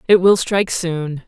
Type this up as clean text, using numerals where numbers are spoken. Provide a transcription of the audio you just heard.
It will strike soon.